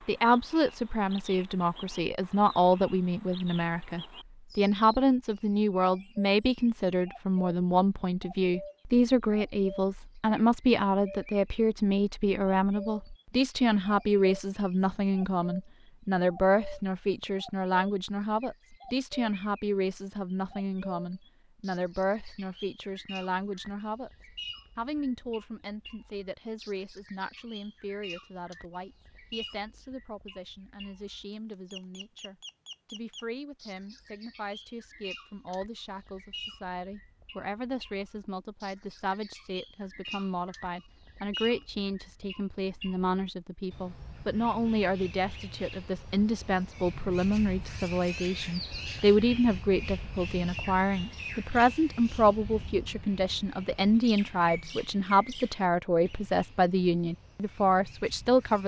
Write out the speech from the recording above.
The absolute supremacy of democracy is not all that we meet with in America. The inhabitants of the New World may be considered from more than one point of view. These are great evils, and it must be added that they appear to me to be irremediable. These two unhappy races have nothing in common, neither birth, nor features, nor language, nor habits. These two unhappy races have nothing in common, neither birth, nor features, nor language, nor habits. Having been told from infancy that his race is naturally inferior to that of the whites, he assents to the proposition and is ashamed of his own nature. To be free with him signifies to escape from all the shackles of society. Wherever this race is multiplied, the savage state has become modified, and a great change has taken place in the manners of the people. But not only are they destitute of this indispensable preliminary to civilization, they would even have great difficulty in acquiring it. The present and probable future condition of the Indian tribes which inhabit the territory possessed by the Union, the forests which still cover